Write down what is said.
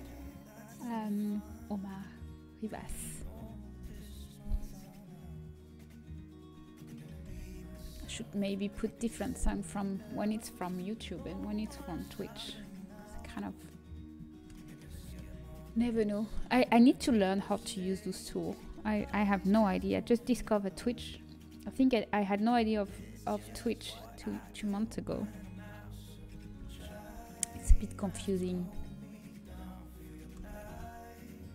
Omar Rivas. I should maybe put different songs from when it's from YouTube and when it's from Twitch. It's kind of never know. I need to learn how to use those tools. I have no idea. I just discovered Twitch. I think I had no idea of Twitch 2 months ago. It's a bit confusing.